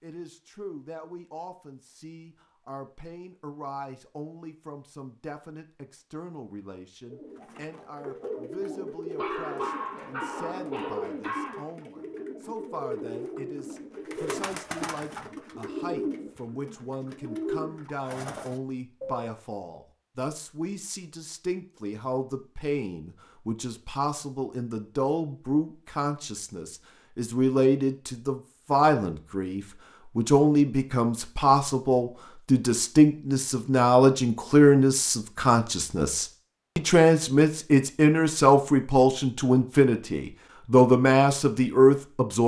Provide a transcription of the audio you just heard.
It is true that we often see our pain arise only from some definite external relation and are visibly oppressed and saddened by this only. So far then, it is precisely like a height from which one can come down only by a fall. Thus we see distinctly how the pain, which is possible in the dull brute consciousness, is related to the violent grief, which only becomes possible through distinctness of knowledge and clearness of consciousness. It transmits its inner self-repulsion to infinity, though the mass of the earth absorbs